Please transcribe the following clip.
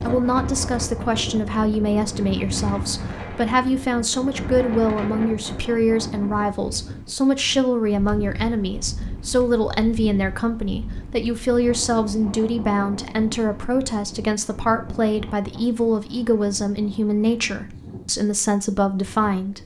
I will not discuss the question of how you may estimate yourselves, but have you found so much goodwill among your superiors and rivals, so much chivalry among your enemies, so little envy in their company, that you feel yourselves in duty bound to enter a protest against the part played by the evil of egoism in human nature, in the sense above defined?